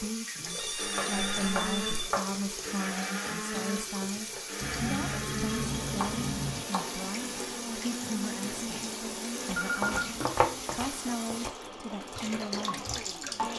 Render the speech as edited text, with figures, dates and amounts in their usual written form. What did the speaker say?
like the night is almost time and sorry side, not expensive wedding and bright, deep in her aspect, and her eyes transmellowed to that tender light.